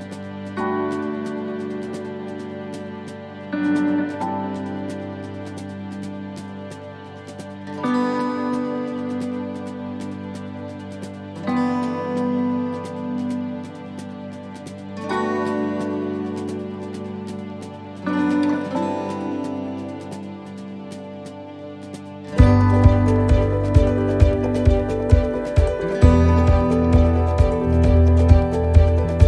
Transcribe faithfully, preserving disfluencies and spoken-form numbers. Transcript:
(no speech)